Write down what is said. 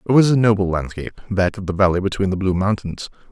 It was a noble landscape, that of the valley between the Blue Mountains,